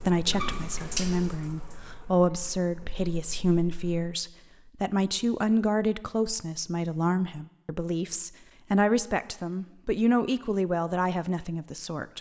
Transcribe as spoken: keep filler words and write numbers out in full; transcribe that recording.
Then I checked myself, remembering, oh absurd, piteous human fears, that my too unguarded closeness might alarm him. Your beliefs, and I respect them, but you know equally well that I have nothing of the sort.